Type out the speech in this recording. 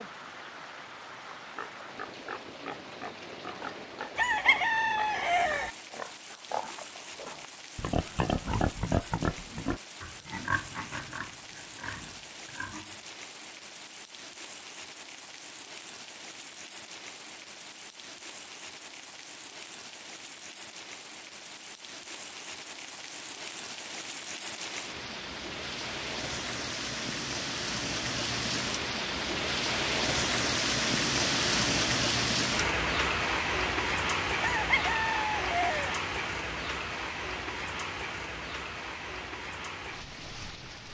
(no speech)